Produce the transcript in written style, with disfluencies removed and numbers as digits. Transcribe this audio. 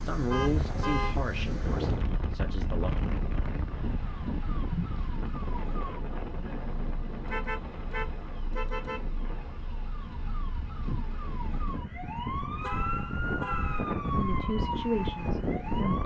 Some rules seem harsh enforced, such as the law. In the two situations,